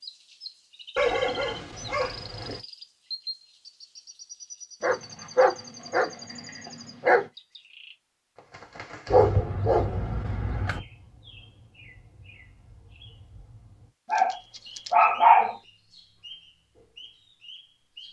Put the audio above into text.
(no speech)